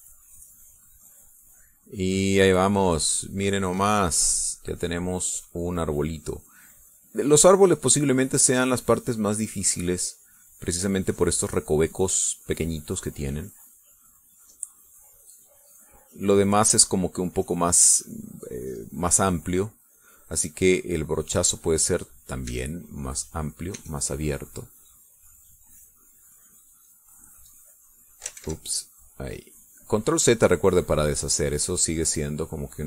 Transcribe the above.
Y ahí vamos, miren nomás, ya tenemos un arbolito. Los árboles posiblemente sean las partes más difíciles, precisamente por estos recovecos pequeñitos que tienen. Lo demás es como que un poco más amplio, así que el brochazo puede ser también más amplio, más abierto. Ups, ahí. Control Z, recuerde, para deshacer, eso sigue siendo como que